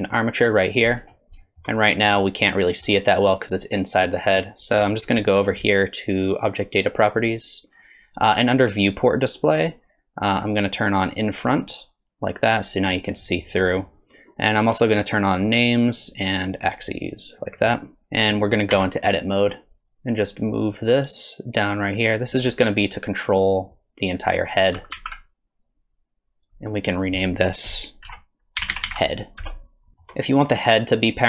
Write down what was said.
armature right here. And right now we can't really see it that well because it's inside the head. So I'm just going to go over here to Object Data Properties. And under Viewport Display, I'm going to turn on In Front like that. So now you can see through. And I'm also going to turn on Names and Axes like that. And we're going to go into Edit Mode and just move this down right here. This is just going to be to control the entire head. And we can rename this Head. If you want the head to be